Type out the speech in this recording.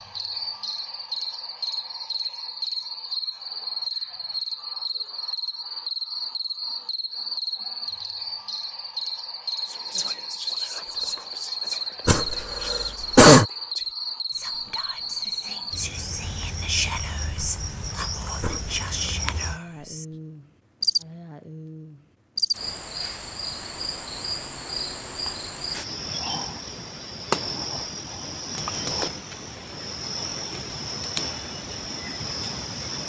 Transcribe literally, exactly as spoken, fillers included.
Sometimes the things you see in the shadows are more than just shadows.